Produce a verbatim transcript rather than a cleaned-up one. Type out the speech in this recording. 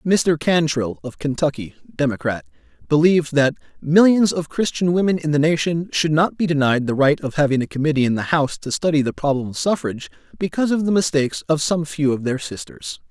Mister Cantrill of Kentucky, Democrat, believed that millions of Christian women in the nation should not be denied the right of having a committee in the House to study the problem of suffrage because of the mistakes of some few of their sisters.